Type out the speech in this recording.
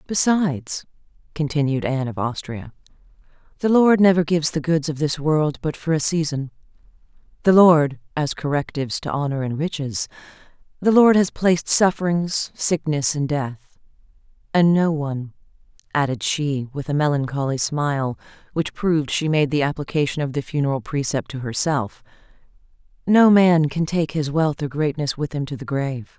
Besides, continued Anne of Austria, the Lord never gives the goods of this world but for a season. The Lord, as correctives to honor and riches, the Lord has placed sufferings, sickness, and death. And no one, added she with a melancholy smile, which proved she made the application of the funeral precept to herself, no man can take his wealth or greatness with him to the grave.